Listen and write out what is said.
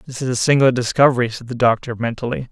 This is a single discovery, said the doctor mentally.